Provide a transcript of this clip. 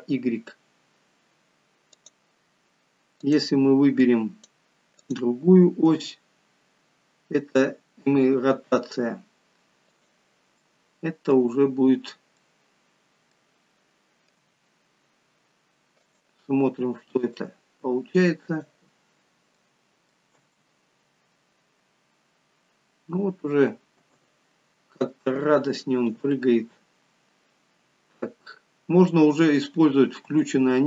y. Если мы выберем другую ось, это ротация. Это уже будет... Смотрим, что это получается. Ну вот уже как-то радостнее он прыгает. Так, можно уже использовать включенные